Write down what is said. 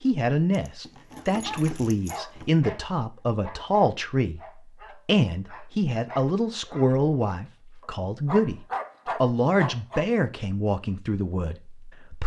He had a nest thatched with leaves in the top of a tall tree. And he had a little squirrel wife called Goody. A large bear came walking through the wood.